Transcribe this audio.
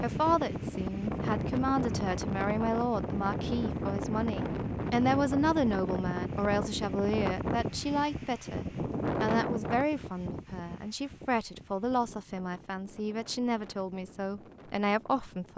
Her father, it seems, had commanded her to marry my lord the Marquis for his money, and there was another nobleman, or else a chevalier, that she liked better, and that was very fond of her, and she fretted for the loss of him. I fancy that she never told me so, and I have often thought